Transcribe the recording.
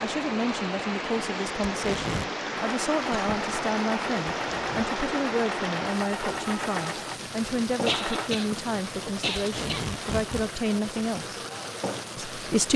I should have mentioned that in the course of this conversation I besought my aunt to stand my friend, and to put in a word for me on my approaching trial, and to endeavour to procure me time for consideration, if I could obtain nothing else.